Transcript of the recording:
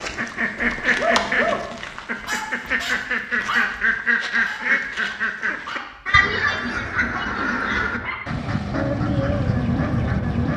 (no speech)